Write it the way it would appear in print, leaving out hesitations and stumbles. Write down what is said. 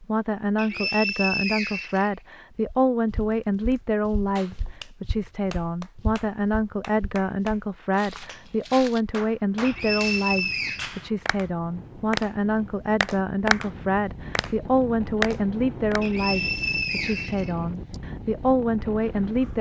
Mother and Uncle Edgar and Uncle Fred, they all went away and lived their own lives, but she stayed on. Mother and Uncle Edgar and Uncle Fred, they all went away and lived their own lives, but she stayed on. Mother and Uncle Edgar and Uncle Fred, they all went away and lived their own lives, but she stayed on. They all went away and lived